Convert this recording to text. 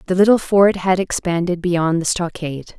The little fort had expanded beyond the stockade.